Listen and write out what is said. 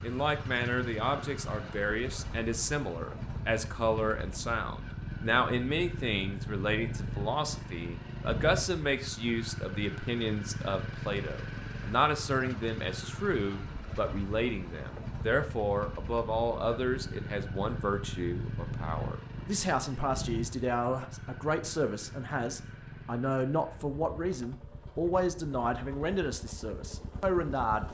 In like manner, the objects are various and dissimilar, as color and sound. Now, in many things relating to philosophy, Augustine makes use of the opinions of Plato, not asserting them as true, but relating them. Therefore, above all others, it has one virtue or power. This house in past years did a great service, and has, I know not for what reason, always denied having rendered us this service. O Renard